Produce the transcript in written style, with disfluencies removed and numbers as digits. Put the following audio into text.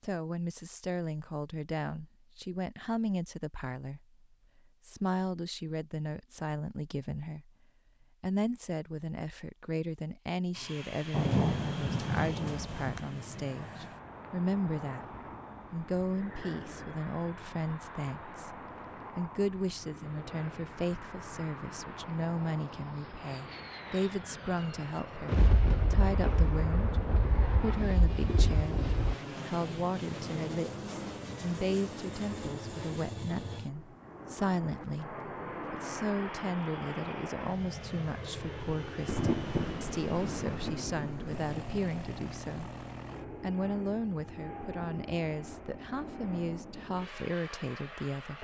So when Mrs. Sterling called her down, she went humming into the parlor, smiled as she read the note silently given her, and then said with an effort greater than any she had ever made in her most arduous part on the stage, "Remember that, and go in peace with an old friend's thanks, and good wishes in return for faithful service which no money can repay." David sprung to help her, tied up the wound, put her in the big chair, held water to her lips, and bathed her temples with a wet napkin, silently, but so tenderly that it was almost too much for poor Christie. Christie also she shunned without appearing to do so, and when alone with her put on airs that half amused, half irritated the other.